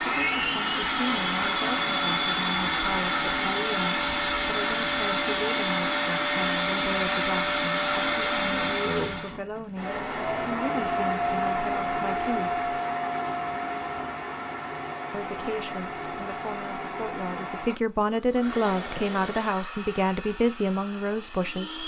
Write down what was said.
Baloney, and really seems to have got off my piece. Those acacias in the corner of the courtyard as a figure bonneted and gloved came out of the house and began to be busy among the rose bushes.